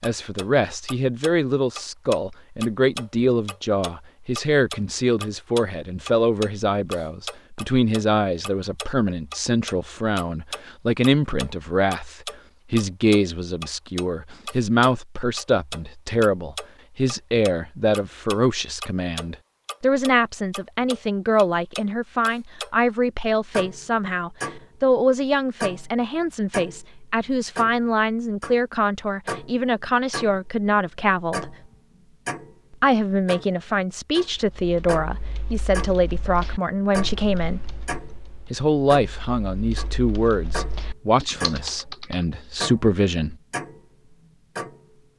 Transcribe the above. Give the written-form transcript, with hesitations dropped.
As for the rest, he had very little skull and a great deal of jaw. His hair concealed his forehead and fell over his eyebrows. Between his eyes there was a permanent central frown, like an imprint of wrath. His gaze was obscure, his mouth pursed up and terrible, his air that of ferocious command. There was an absence of anything girl-like in her fine, ivory-pale face somehow, though it was a young face and a handsome face, at whose fine lines and clear contour even a connoisseur could not have cavilled. "I have been making a fine speech to Theodora," he said to Lady Throckmorton when she came in. His whole life hung on these two words, watchfulness and supervision.